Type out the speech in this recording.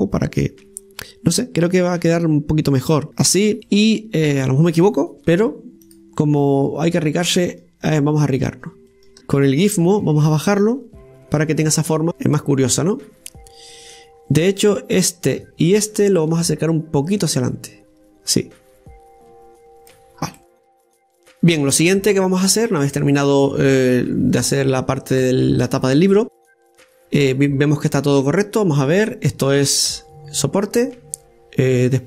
para que... No sé, creo que va a quedar un poquito mejor así. Y a lo mejor me equivoco, pero como hay que arriesgarse, vamos a arriesgarnos. Con el Gizmo vamos a bajarlo para que tenga esa forma más curiosa, ¿no? De hecho, este y este lo vamos a acercar un poquito hacia adelante. Sí. Vale. Bien, lo siguiente que vamos a hacer, una vez terminado de hacer la parte de la tapa del libro, vemos que está todo correcto. Vamos a ver, esto es soporte. Después